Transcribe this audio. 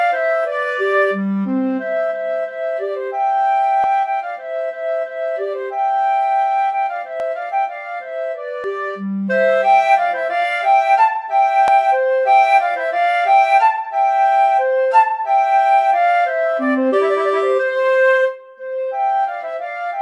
(no speech)